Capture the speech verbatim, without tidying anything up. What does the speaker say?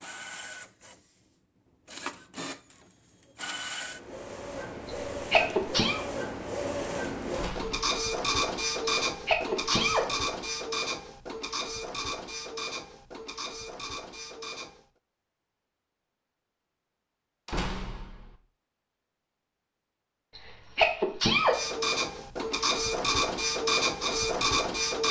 (no speech)